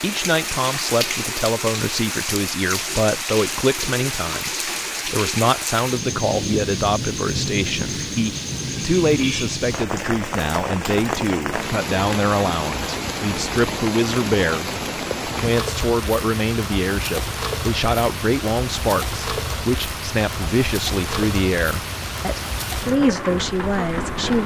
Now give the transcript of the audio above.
Each night Tom slept with the telephone receiver to his ear, but though it clicked many times, there was not sound of the call he had adopted for his station. The two ladies suspected the truth now, and they, too, cut down their allowance. We'd stripped the Whizzer bare. Glanced toward what remained of the airship. They shot out great long sparks, which snapped viciously through the air. Pleased though she was, she